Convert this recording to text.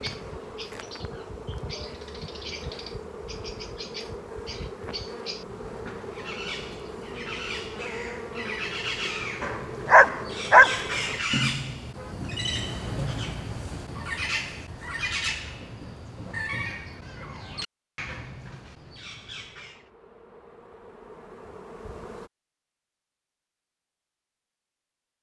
(no speech)